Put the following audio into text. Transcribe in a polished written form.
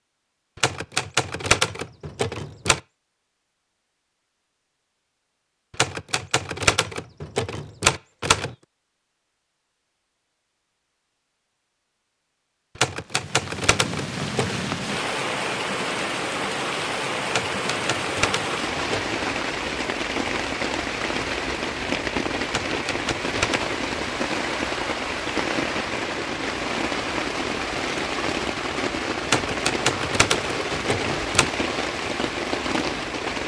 (no speech)